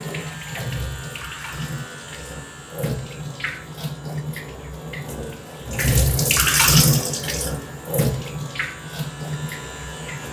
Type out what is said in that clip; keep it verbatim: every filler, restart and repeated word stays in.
(no speech)